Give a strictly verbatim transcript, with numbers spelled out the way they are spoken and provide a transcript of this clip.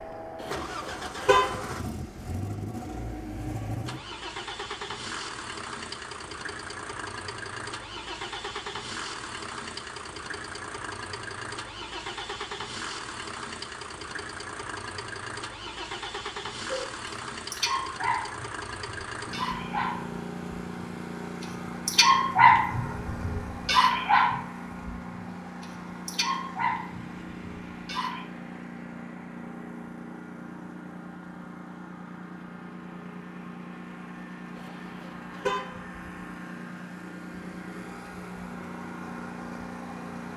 (no speech)